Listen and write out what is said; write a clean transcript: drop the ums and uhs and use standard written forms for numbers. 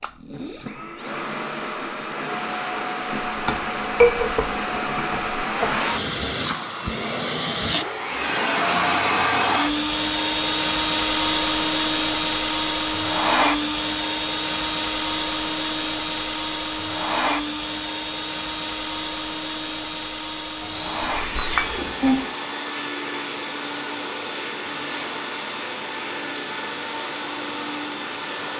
(no speech)